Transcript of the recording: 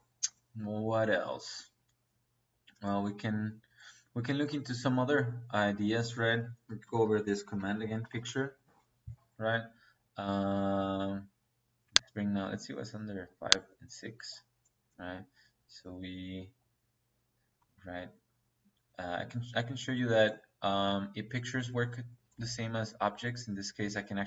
What else? Well, we can look into some other ideas, right? We go over this command again, picture, right? Let's see what's under 5 and 6, right? So I can show you that if pictures work the same as objects, in this case I can actually